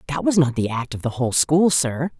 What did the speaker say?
That was not the act of the whole school, sir.